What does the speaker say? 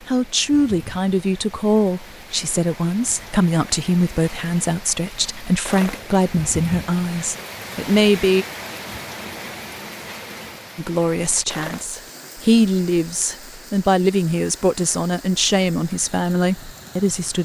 "How truly kind of you to call," she said at once, coming up to him with both hands outstretched and frank gladness in her eyes. "It may be a glorious chance. He lives, and by living he has brought dishonour and shame on his family." As he stood